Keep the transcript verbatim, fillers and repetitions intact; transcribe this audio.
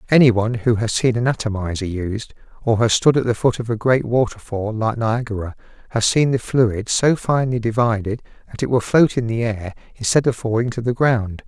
Anyone who has seen an atomizer used, or has stood at the foot of a great waterfall like Niagara, has seen the fluid so finely divided that it will float in the air instead of falling to the ground.